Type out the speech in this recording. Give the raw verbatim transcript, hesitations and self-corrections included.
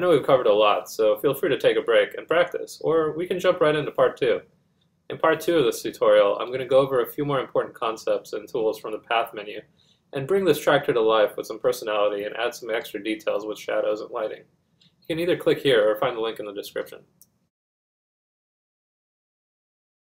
I know we've covered a lot, so feel free to take a break and practice, or we can jump right into part two. In part two of this tutorial, I'm going to go over a few more important concepts and tools from the path menu, and bring this tractor to life with some personality and add some extra details with shadows and lighting. You can either click here or find the link in the description.